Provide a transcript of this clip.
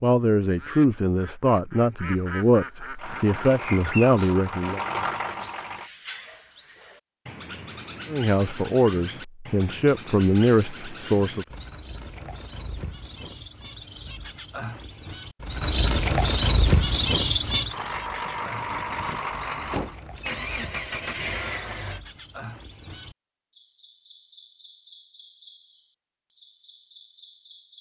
While there is a truth in this thought not to be overlooked, the effects must now be recognized. Clearinghouse for orders can ship from the nearest source of